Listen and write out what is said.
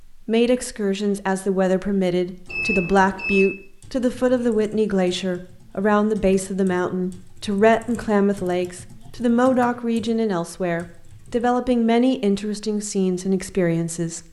made excursions as the weather permitted to the Black Butte, to the foot of the Whitney Glacier, around the base of the mountain, to Rhett and Klamath Lakes, to the Modoc region and elsewhere, developing many interesting scenes and experiences.